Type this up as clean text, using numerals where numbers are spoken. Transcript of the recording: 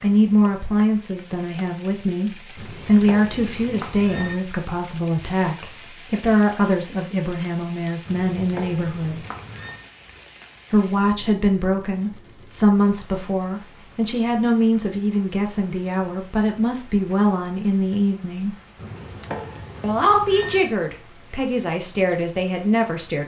I need more appliances than I have with me, and we are too few to stay and risk a possible attack, if there are others of Ibraheim Omair's men in the neighborhood. Her watch had been broken some months before, and she had no means of even guessing the hour, but it must be well on in the evening. Well, I'll be jiggered! Peggy's eyes stared as they had never stared